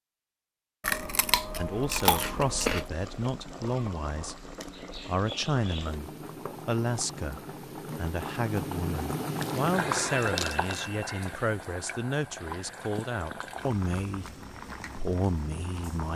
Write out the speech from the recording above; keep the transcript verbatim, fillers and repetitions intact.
And also across the bed, not longwise, are a Chinaman, a Lascar, and a haggard woman. While the ceremony is yet in progress, the notary is called out. "Poor me, poor me, my